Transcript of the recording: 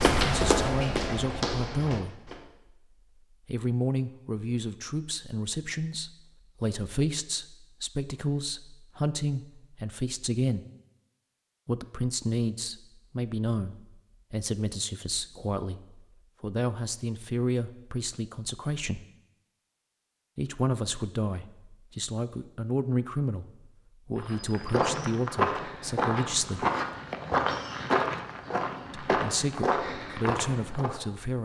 It's time was occupied narrowly. Every morning, reviews of troops and receptions, later feasts, spectacles, hunting, and feasts again. What the prince needs may be known, answered Mentezufis quietly, for thou hast the inferior priestly consecration. Each one of us would die, just like an ordinary criminal, were he to approach the altar sacrilegiously. In secret, for the return of health to the pharaoh.